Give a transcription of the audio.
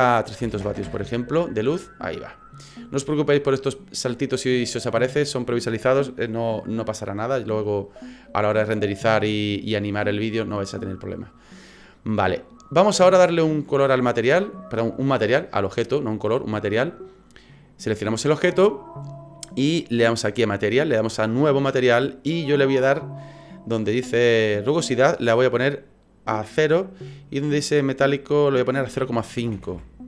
a 300 vatios, por ejemplo, de luz. Ahí va. No os preocupéis por estos saltitos si se os aparece, son previsualizados, no pasará nada. Luego, a la hora de renderizar y animar el vídeo, no vais a tener problema. Vale, vamos ahora a darle un color al material, perdón, un material, al objeto, no un color, un material. Seleccionamos el objeto y le damos aquí a material, le damos a nuevo material y yo le voy a dar, donde dice rugosidad, la voy a poner a 0 y donde dice metálico lo voy a poner a 0,5.